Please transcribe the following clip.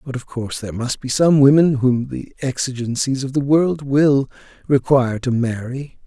But of course there must be some women whom the exigencies of the world will require to marry.